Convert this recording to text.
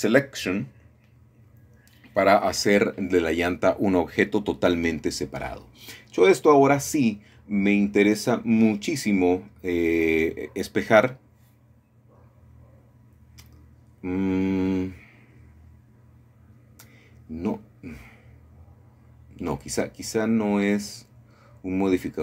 Selection para hacer de la llanta un objeto totalmente separado. Yo esto ahora sí me interesa muchísimo espejar. No, quizá no es un modificador.